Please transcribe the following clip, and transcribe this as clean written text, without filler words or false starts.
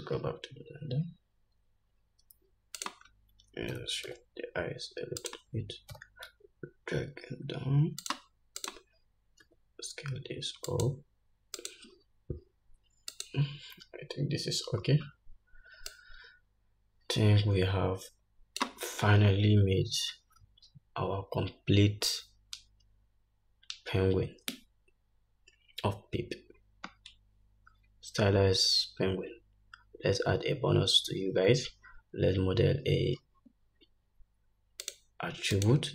Go back to the render. And shift the eyes a little bit, drag them down, scale this up. I think this is okay. I think we have finally made our complete penguin of Pip. Stylized penguin. Let's add a bonus to you guys. Let's model a attribute